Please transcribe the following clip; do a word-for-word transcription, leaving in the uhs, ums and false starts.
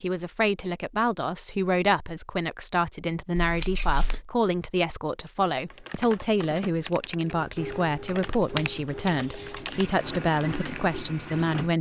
He was afraid to look at Baldos, who rode up as Quinnox started into the narrow defile, calling to the escort to follow. He told Taylor, who was watching in Berkeley Square, to report when she returned. He touched a bell and put a question to the man who entered